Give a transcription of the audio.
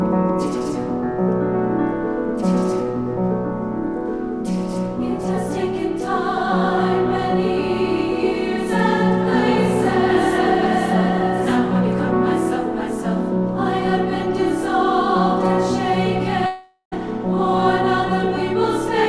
(no speech)